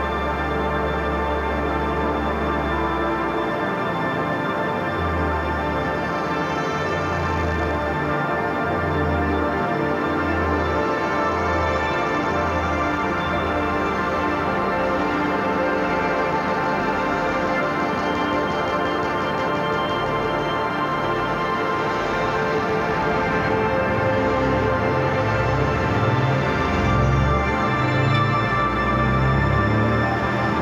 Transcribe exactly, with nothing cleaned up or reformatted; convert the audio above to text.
(no speech)